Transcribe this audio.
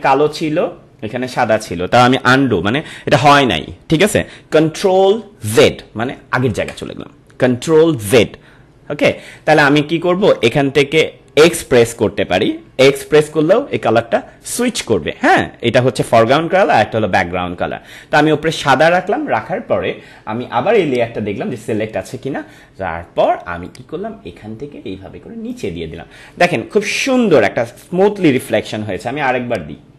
কালো ছিল, এখানে সাদা ছিল, তাও আমি আনডু মানে এটা হয় নাই, ঠিক আছে। কন্ট্রোল জেড মানে আগের জায়গায় চলে গেলাম, কন্ট্রোল জেড। ওকে, তাহলে আমি কি করব, এখান থেকে এক্স প্রেস করতে পারি, এক্স প্রেস করলেও এই কালারটা সুইচ করবে। হ্যাঁ, এটা হচ্ছে ফরগ্রাউন্ড কালার, একটা হলো ব্যাকগ্রাউন্ড কালার। তো আমি উপরে সাদা রাখলাম, রাখার পরে আমি আবার এই লেয়ারটা দেখলাম যে সিলেক্ট আছে কিনা, তারপর আমি কি করলাম, এখান থেকে এইভাবে করে নিচে দিয়ে দিলাম। দেখেন খুব সুন্দর একটা স্মুথলি রিফ্লেকশন হয়েছে। আমি আরেকবার দিই।